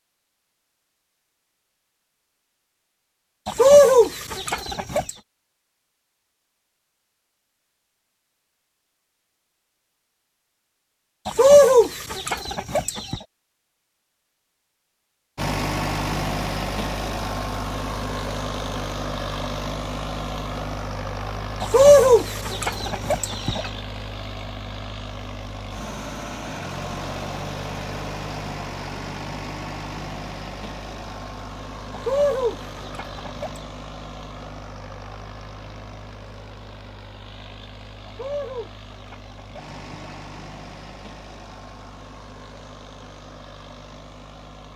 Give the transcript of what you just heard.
(no speech)